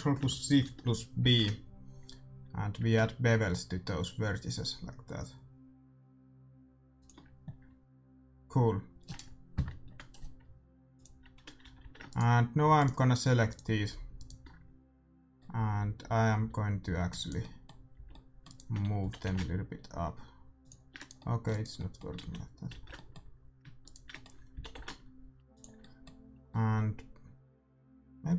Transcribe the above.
Ctrl plus Shift plus B, and we add bevels to those vertices like that. Cool. And now I'm gonna select these, and I am going to actually move them a little bit up. Okay, it's not working like that. And maybe